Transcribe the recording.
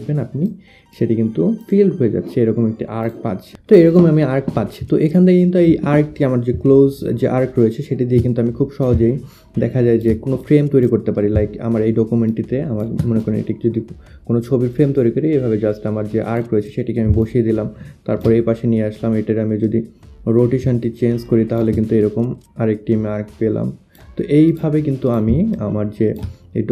আপনি সেটি কিন্তু ফিল্ড হয়ে যাচ্ছে, এরকম একটি আর্ক পাচ্ছি। তো এরকম আমি আর্ক পাচ্ছি। তো এখান থেকে কিন্তু এই আর্কটি আমার যে ক্লোজ যে আর্ক রয়েছে সেটি দিয়ে কিন্তু আমি খুব সহজেই দেখা যায় যে কোনো ফ্রেম তৈরি করতে পারি। লাইক আমার এই ডকুমেন্টটিতে আমার মনে করেন এটি যদি কোনো ছবির ফ্রেম তৈরি করি, এভাবে জাস্ট আমার যে আর্ক রয়েছে সেটিকে আমি বসিয়ে দিলাম, তারপরে এই পাশে নিয়ে আসলাম। এটার আমি যদি রোটেশনটি চেঞ্জ করি তাহলে কিন্তু এরকম আরেকটি আমি আর্ক পেলাম। তো এইভাবে কিন্তু আমি আমার যে